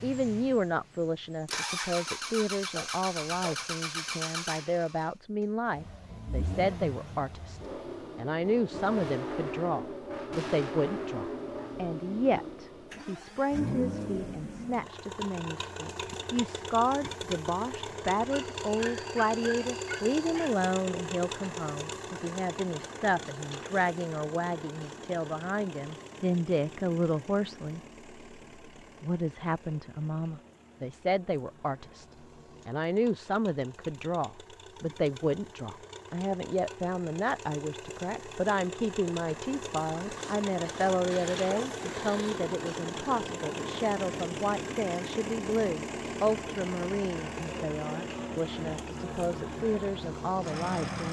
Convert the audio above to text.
Even you are not foolish enough to suppose that theaters and all the live things you can by thereabouts mean life. They said they were artists, and I knew some of them could draw, but they wouldn't draw. And yet, he sprang to his feet and snatched at the manuscript. You scarred, debauched, battered, old gladiator, leave him alone and he'll come home. If he has any stuff in him dragging or wagging his tail behind him. Then Dick, a little hoarsely, what has happened to Amama? They said they were artists, and I knew some of them could draw, but they wouldn't draw. I haven't yet found the nut I wish to crack, but I'm keeping my teeth filed. I met a fellow the other day who told me that it was impossible that shadows on white sand should be blue. Ultramarine, as they are, foolish enough to suppose that theaters and all the live things